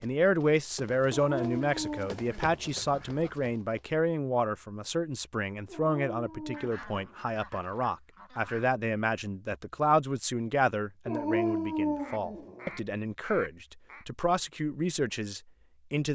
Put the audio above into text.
In the arid wastes of Arizona and New Mexico, the Apaches sought to make rain by carrying water from a certain spring and throwing it on a particular point high up on a rock. After that, they imagined that the clouds would soon gather and that rain would begin to fall. And encouraged to prosecute researches into